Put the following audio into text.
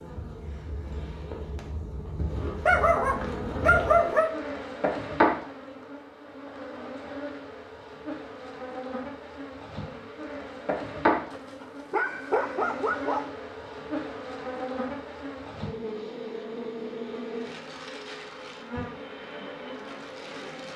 (no speech)